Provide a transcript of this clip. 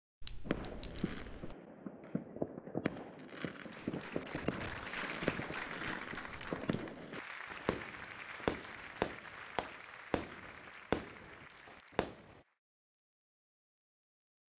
(no speech)